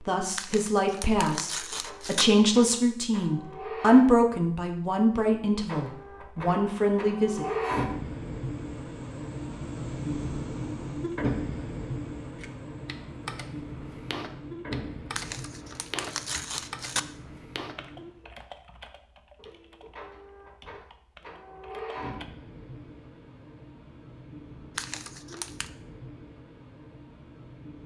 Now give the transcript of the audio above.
Thus his life passed, a changeless routine, unbroken by one bright interval, one friendly visit.